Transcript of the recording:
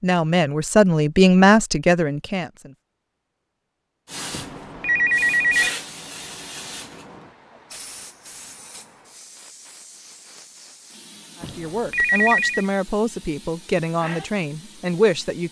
Now men were suddenly being massed together in camps and after your work and watch the Mariposa people getting on the train and wish that you